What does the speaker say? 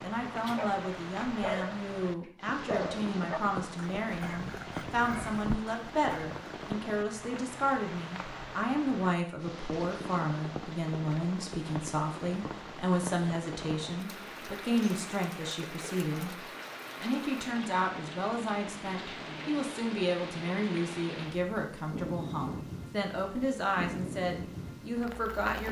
Then I fell in love with a young man who, after obtaining my promise to marry him, found someone he loved better and carelessly discarded me. I am the wife of a poor farmer, began the woman, speaking softly and with some hesitation, but gaining strength as she proceeded. And if he turns out as well as I expect, he will soon be able to marry Lucy and give her a comfortable home. Then opened his eyes and said, "You have forgot your